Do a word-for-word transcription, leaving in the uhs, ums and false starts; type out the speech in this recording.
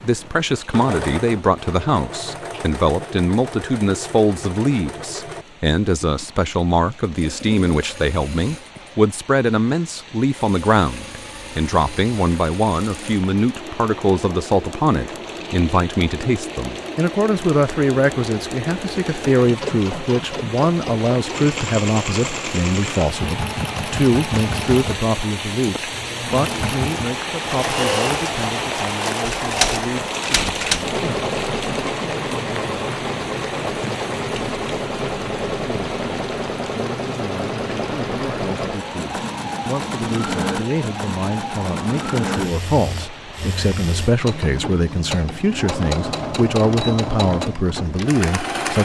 This precious commodity they brought to the house, enveloped in multitudinous folds of leaves, and as a special mark of the esteem in which they held me, would spread an immense leaf on the ground, and dropping one by one a few minute particles of the salt upon it, invite me to taste them. In accordance with our three requisites, we have to seek a theory of truth which, one, allows truth to have an opposite, namely falsehood, two, makes truth a property of belief, but three, makes the property wholly dependent upon the relation of belief to Once the beliefs are created, the mind cannot make them true or false, except in a special case where they concern future things which are within the power of the person believing, such